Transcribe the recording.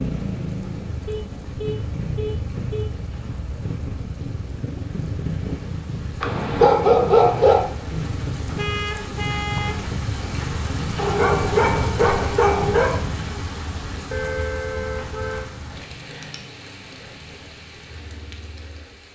(no speech)